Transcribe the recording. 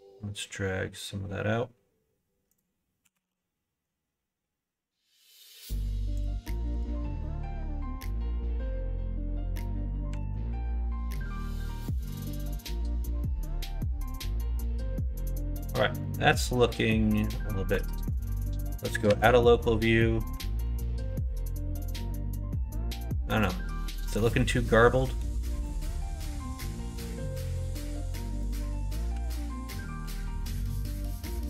Let's drag some of that out. All right, that's looking a little bit. Let's go add a local view. I don't know. Is it looking too garbled?